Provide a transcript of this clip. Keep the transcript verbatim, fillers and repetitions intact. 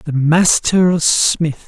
The Master Smith.